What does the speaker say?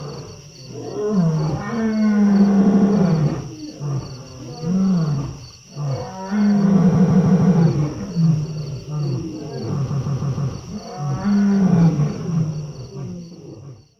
(no speech)